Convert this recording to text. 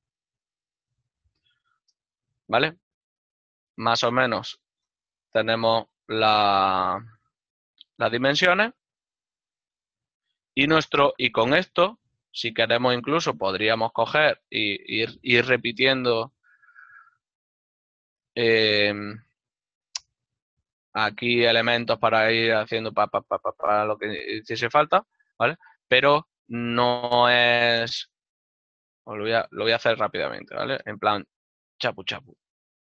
¿Vale? Más o menos tenemos las dimensiones. Y con esto, si queremos incluso, podríamos coger y ir repitiendo aquí elementos para ir haciendo para lo que hiciese falta, ¿vale? Pero no es... Lo voy a hacer rápidamente, ¿vale? En plan chapu chapu.